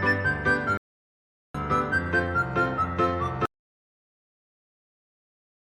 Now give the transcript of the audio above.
(no speech)